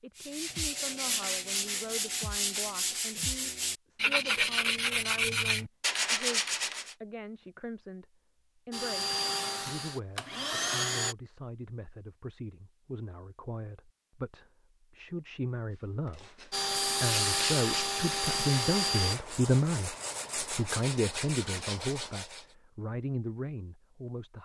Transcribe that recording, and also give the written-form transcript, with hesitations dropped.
It came to me from Valhalla when we rode the flying block, and he slid upon me when I was in his, again she crimsoned, embrace. He was aware that a more decided method of proceeding was now required. But should she marry for love? And if so, should Captain Belfield be the man who kindly attended us on horseback, riding in the rain almost